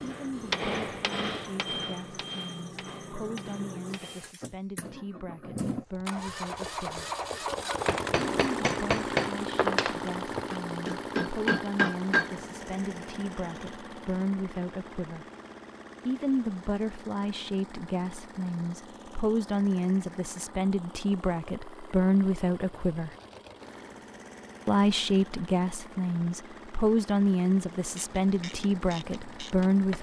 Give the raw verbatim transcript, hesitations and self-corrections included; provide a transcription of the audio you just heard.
Even the weight gas cans closed on the ends of the suspended T-bracket burned as light was dead. Even the dark gas can closed on the ends of the suspended T-bracket burned without a quiver. Even the butterfly-shaped gas flames posed on the ends of the suspended T-bracket burned without a quiver. Fly-shaped gas flames posed on the ends of the suspended T-bracket burned with